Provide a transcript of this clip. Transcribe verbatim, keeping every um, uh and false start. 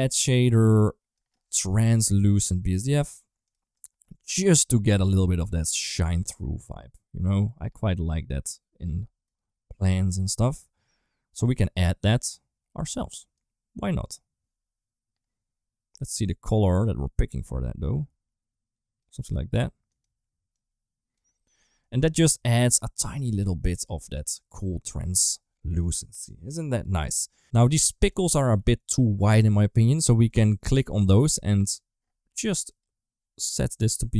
add shader translucent B S D F just to get a little bit of that shine through vibe. You know, I quite like that in plans and stuff. So we can add that ourselves. Why not? Let's see the color that we're picking for that though. Something like that. And that just adds a tiny little bit of that cool translucency. Isn't that nice? Now these spickles are a bit too wide in my opinion, so we can click on those and just set this to be